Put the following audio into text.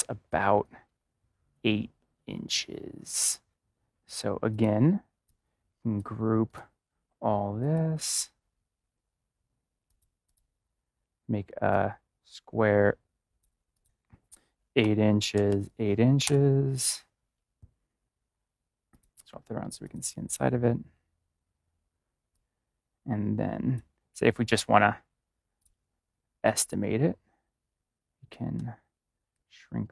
about 8 inches. So again, you can group all this, make a square 8 inches, 8 inches. Swap it around so we can see inside of it. And then say if we just want to estimate it, we can shrink